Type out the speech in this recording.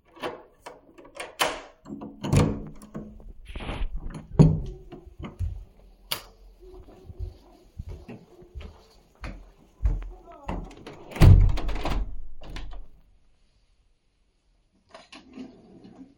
(no speech)